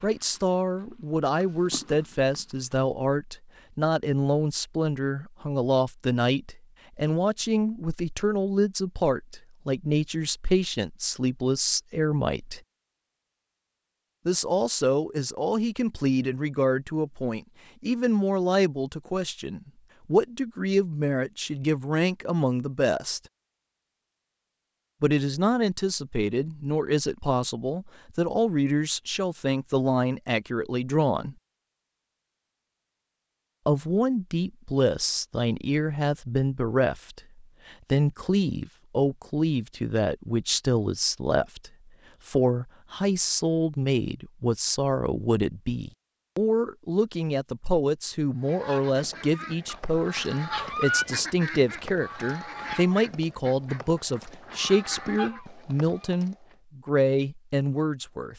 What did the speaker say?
Bright star, would I were steadfast as thou art, not in lone splendor hung aloft the night, And watching with eternal lids apart, like nature's patient, sleepless eremite. This also is all he can plead in regard to a point even more liable to question: what degree of merit should give rank among the best? But it is not anticipated, nor is it possible, that all readers shall think the line accurately drawn. Of one deep bliss thine ear hath been bereft, then cleave, O cleave to that which still is left. For, high-souled maid, what sorrow would it be? Or, looking at the poets who more or less give each portion its distinctive character, they might be called the books of Shakespeare, Milton, Gray, and Wordsworth.